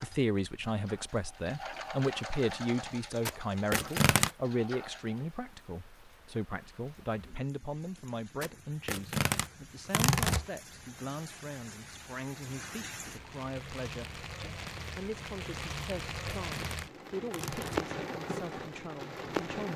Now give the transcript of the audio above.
The theories which I have expressed there, and which appear to you to be so chimerical, are really extremely practical. So practical that I depend upon them for my bread and cheese. At the sound of my steps, he glanced round and sprang to his feet with a cry of pleasure. And this conquered his first crime. He had always picked himself on self-control.